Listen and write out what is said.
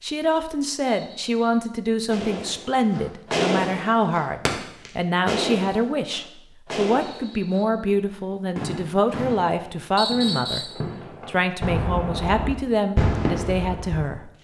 She had often said she wanted to do something splendid, no matter how hard, and now she had her wish. For what could be more beautiful than to devote her life to father and mother, trying to make home as happy to them as they had to her.